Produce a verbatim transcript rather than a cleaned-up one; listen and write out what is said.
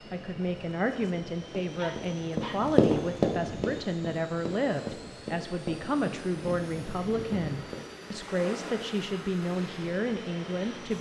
I could make an argument in favor of any equality with the best Briton that ever lived, as would become a true-born Republican. Disgrace that she should be known here in England to